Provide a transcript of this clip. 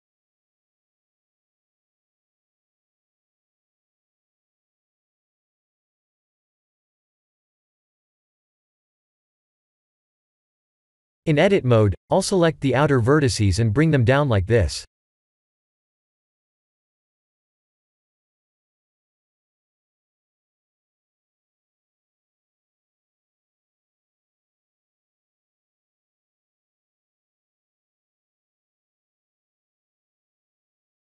In edit mode, I'll select the outer vertices and bring them down like this.